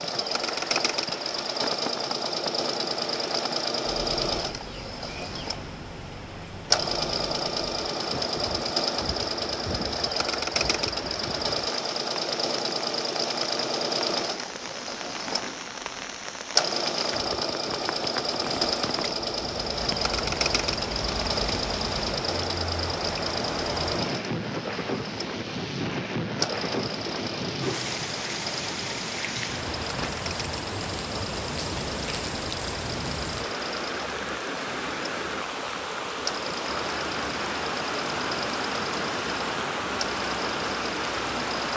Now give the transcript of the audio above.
(no speech)